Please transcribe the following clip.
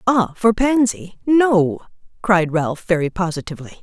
"Ah, for Pansy? No!" cried Ralph very positively.